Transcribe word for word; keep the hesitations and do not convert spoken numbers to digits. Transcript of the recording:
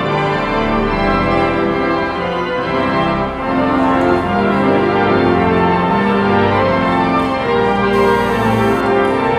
(no speech)